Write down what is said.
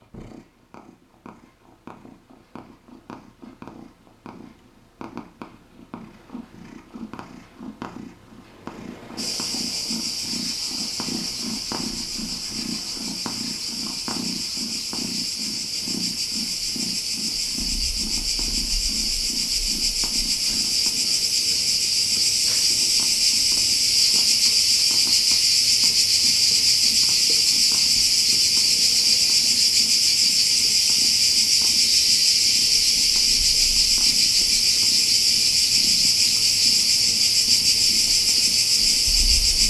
(no speech)